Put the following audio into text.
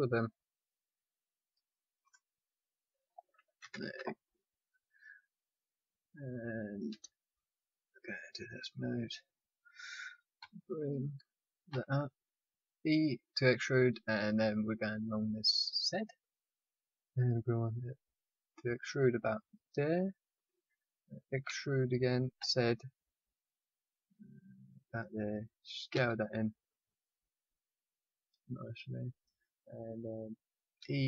with him. And okay, do this mode. Bring that up. E to extrude, and then we're going along this Z. And we want it to extrude about there. Extrude again, Z. About there. Scale that in nicely. And then E